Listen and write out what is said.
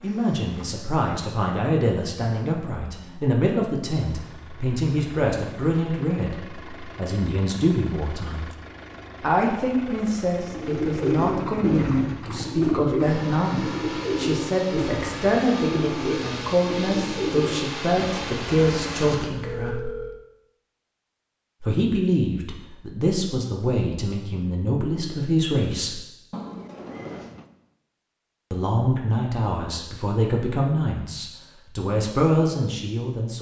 Imagine his surprise to find Ayodele standing upright in the middle of the tent, painting his breast a brilliant red, as Indians do in wartime. "I think, Princess, it is not convenient to speak of that now," she said with external dignity and coldness, though she felt the tears choking her. For he believed that this was the way to make him the noblest of his race. The long night hours before they could become knights, to wear spurs and shield and sword.